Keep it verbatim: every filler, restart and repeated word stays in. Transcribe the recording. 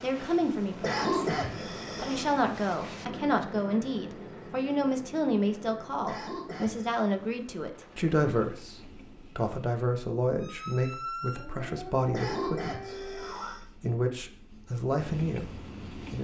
They are coming for me, perhaps. But I shall not go. I cannot go, indeed. For you know Miss Tilney may still call. Missus Allen agreed to it. To diverse. Doth a diverse voyage make with the precious body with quickness, in which is life anew.